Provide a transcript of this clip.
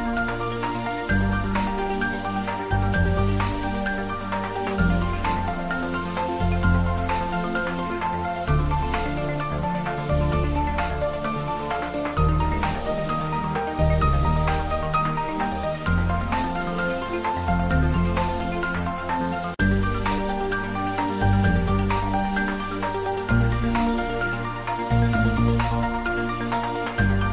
(no speech)